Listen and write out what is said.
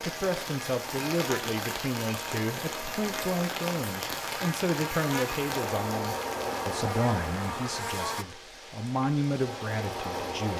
to thrust himself deliberately between those two at point-blank range, and so to turn the tables on them. The Sublime, he suggested, a monument of gratitude to Judah,